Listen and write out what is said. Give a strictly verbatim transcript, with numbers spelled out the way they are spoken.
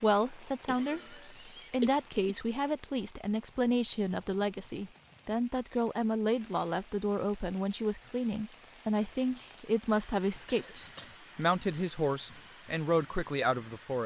Well, said Saunders, in that case we have at least an explanation of the legacy. Then that girl Emma Laidlaw left the door open when she was cleaning, and I think it must have escaped. Mounted his horse and rode quickly out of the forest.